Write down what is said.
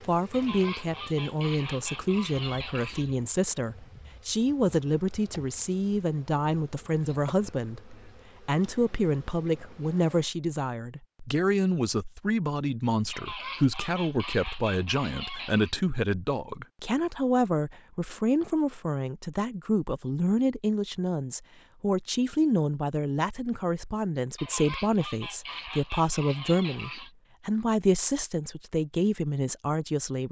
Far from being kept in oriental seclusion like her Athenian sister, she was at liberty to receive and dine with the friends of her husband, and to appear in public whenever she desired. Geryon was a three-bodied monster whose cattle were kept by a giant and a two-headed dog. Cannot, however, refrain from referring to that group of learned English nuns who are chiefly known by their Latin correspondence with St. Boniface, the Apostle of Germany, and by the assistance which they gave him in his arduous labors.